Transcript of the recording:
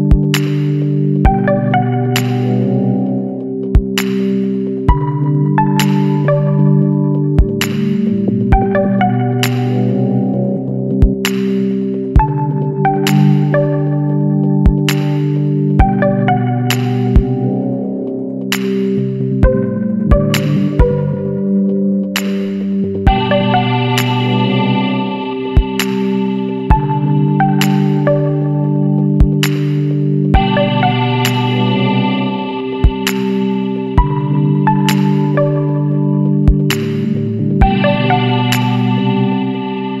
(no speech)